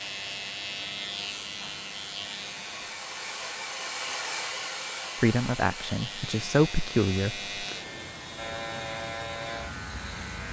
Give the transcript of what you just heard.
freedom of action, which is so peculiar.